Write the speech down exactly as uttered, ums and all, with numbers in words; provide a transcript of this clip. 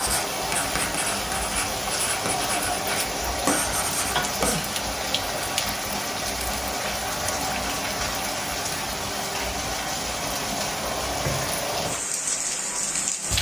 (no speech)